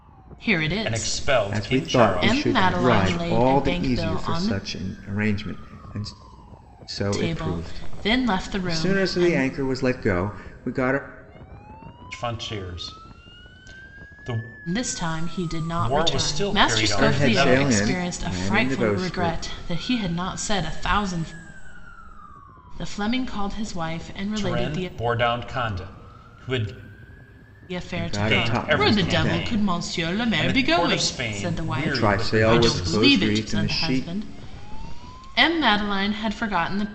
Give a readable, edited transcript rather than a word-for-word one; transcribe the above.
Here it is. And expelled As we thought, we should write all the easier for such an arrangement, and so it proved. Then left the room. As soon as the anchor was let go, we got our frontiers. This time he did not return. Master Scofleo experienced a frightful regret that he had not said 1,000. The Fleming called his wife and related the bore down Conde, who had the affair to him. Where the devil could Monsieur le Maire be going? Said the wife. I don't believe it, said the husband. M. Madeleine had forgotten the